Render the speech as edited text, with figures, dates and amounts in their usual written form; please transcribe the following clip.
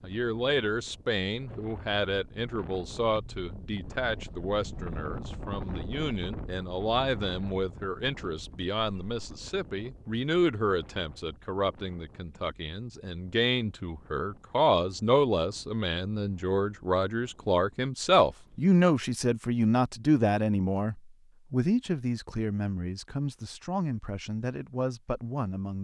A year later, Spain, who had at intervals sought to detach the Westerners from the Union and ally them with her interests beyond the Mississippi, renewed her attempts at corrupting the Kentuckians and gained to her cause no less a man than George Rogers Clark himself. "You know she said for you not to do that anymore." With each of these clear memories comes the strong impression that it was but one among